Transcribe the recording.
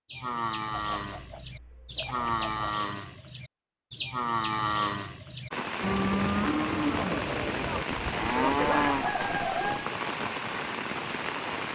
(no speech)